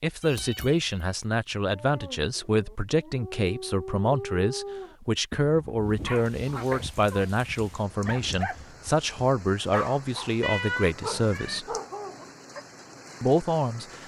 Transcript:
If their situation has natural advantages with projecting capes or promontories, which curve or return inwards by their natural conformation, such harbors are obviously of the greatest service. Both arms